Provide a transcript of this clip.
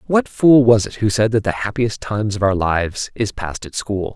What fool was it who said that the happiest times of our lives is passed at school?